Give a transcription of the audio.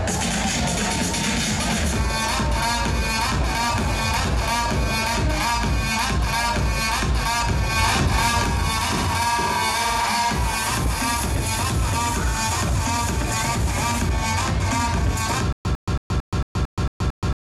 (no speech)